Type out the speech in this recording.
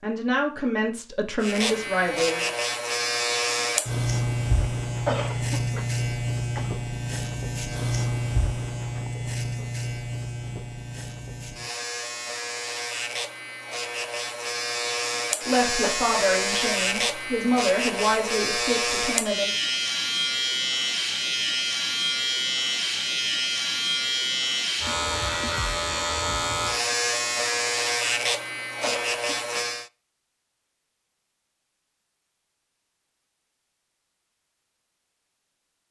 And now commenced a tremendous rivalry. Left his father in chains, his mother had wisely escaped to Canada.